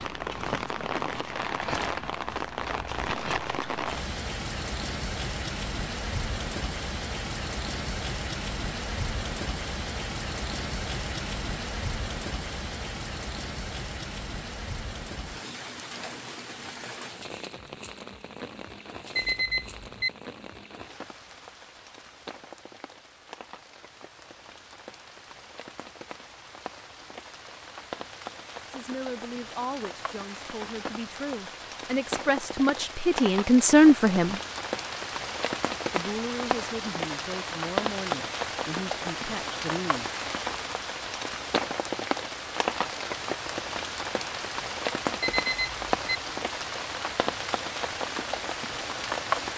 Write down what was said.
Mrs. Miller believed all which Jones told her to be true, and expressed much pity and concern for him. The Boolooroo has hidden him until tomorrow morning, when he can catch the moon.